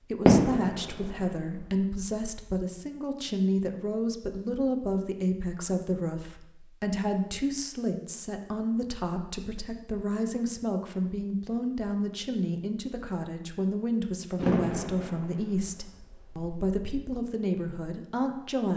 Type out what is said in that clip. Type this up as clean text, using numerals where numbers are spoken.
It was thatched with heather, and possessed but a single chimney that rose but little above the apex of the roof, and had 2 slits set on the top to protect the rising smoke from being blown down the chimney into the cottage when the wind was from the west or from the east. By the people of the neighbourhood, Aunt Joanna